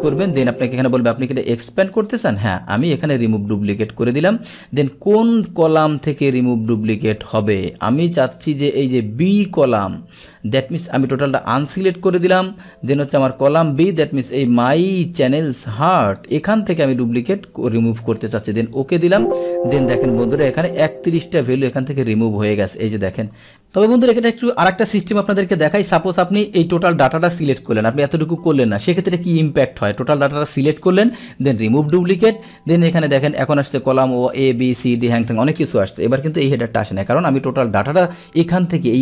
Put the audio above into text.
করবেন। দেন আপনাকে এখানে বলবে আপনি কি এটা এক্সপ্যান্ড করতে চান, হ্যাঁ আমি এখানে রিমুভ ডুপ্লিকেট করে দিলাম। দেন কোন কলাম থেকে রিমুভ ডুপ্লিকেট হবে, আমি চাচ্ছি যে এই যে বি কলাম, দ্যাট মিনস আমি টোটালটা আনসিলেক্ট করে দিলাম। দেন হচ্ছে আমার কলাম বি, দ্যাট মিনস এই মাই চ্যানেলস হার্ট, এখান থেকে আমি ডুপ্লিকেট রিমুভ করতে চাচ্ছি। দেন ওকে দিলাম। দেন দেখেন বন্ধুরা এখানে 31টা ভ্যালু এখান থেকে রিমুভ হয়ে গেছে, এই যে দেখেন। তবে বন্ধুরা এখানে একটু আরেকটা সিস্টেম আপনাদেরকে দেখাই। সাপোজ আপনি এই টোটাল ডাটাটা সিলেক্ট করলেন, আপনি এতটুকু করলেন না, সেক্ষেত্রে কি ইম্প্যাক্ট হয়, টোটাল ডাটাটা সিলেক্ট করলেন, দেন রিমুভ ডুপ্লিকেট, দেন এখানে দেখেন এখন আসছে column O A B C D hang অনেক কিছু আসছে। এবার কিন্তু এই হেডারটা আসে না, কারণ আমি টোটাল ডাটাটা এখান থেকে